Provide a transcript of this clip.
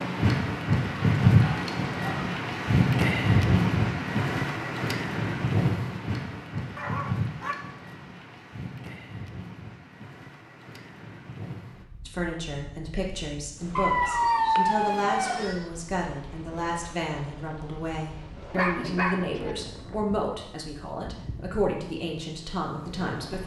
Furniture and pictures and books until the last room was gutted and the last van had rumbled away. During meeting with the neighbors, or moat as we call it, according to the ancient tongue of the times before.